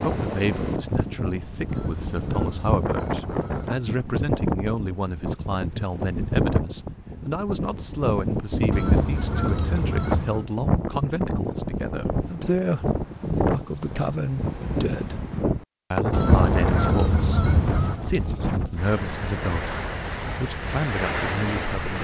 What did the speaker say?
Dr. Weber was naturally thick with Sir Thomas Hawerburch, as representing the only one of his clientele then in evidence, and I was not slow in perceiving that these two eccentrics held long conventicles together. "And there, in the back of the tavern, dead," Violet Ardenn's voice, thin and nervous as a bell-tower, which clambered up the newly covered